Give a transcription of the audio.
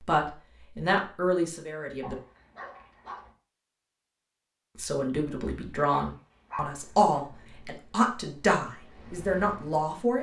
But in that early severity of the so indubitably be drawn on us all and ought to die. Is there not law for it?